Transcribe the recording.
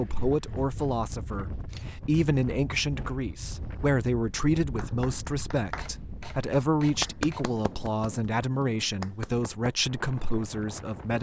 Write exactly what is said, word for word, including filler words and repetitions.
poet or philosopher, even in ancient Greece, where they were treated with most respect, had ever reached equal applause and admiration with those wretched composers of meditative